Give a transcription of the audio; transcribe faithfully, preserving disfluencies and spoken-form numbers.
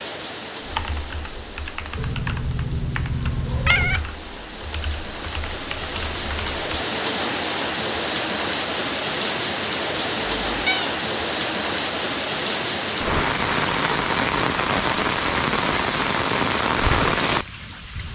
(no speech)